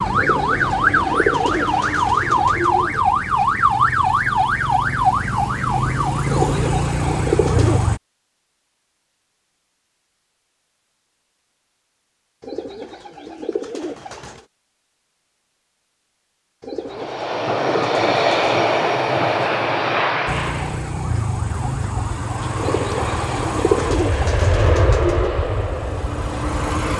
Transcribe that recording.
(no speech)